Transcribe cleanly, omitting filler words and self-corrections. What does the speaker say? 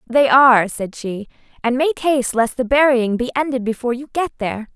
"They are," said she, "and make haste lest the burying be ended before you get there."